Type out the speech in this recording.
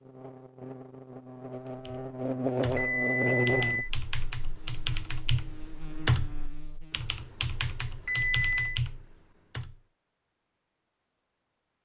(no speech)